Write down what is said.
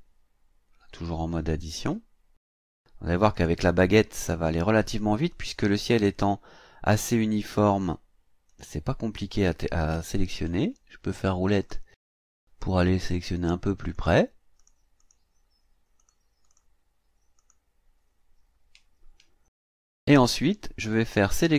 Toujours en mode addition. Vous allez voir qu'avec la baguette, ça va aller relativement vite puisque le ciel étant assez uniforme, c'est pas compliqué à sélectionner. Je peux faire roulette pour aller sélectionner un peu plus près. Et ensuite, je vais faire sélectionner